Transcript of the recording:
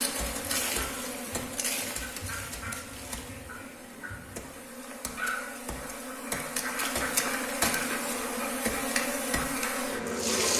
(no speech)